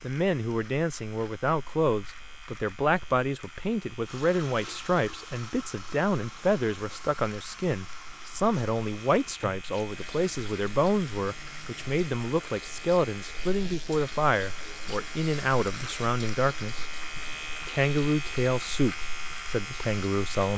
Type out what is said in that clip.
The men who were dancing were without clothes, but their black bodies were painted with red and white stripes, and bits of down and feathers were stuck on their skin. Some had only white stripes all over the places where their bones were, which made them look like skeletons flitting before the fire, or in and out of the surrounding darkness. "Kangaroo tail soup," said the Kangaroo solemnly.